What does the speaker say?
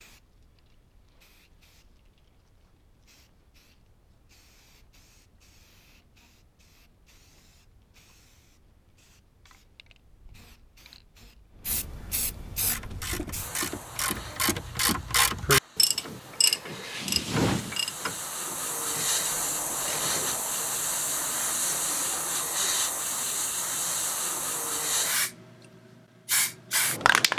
(no speech)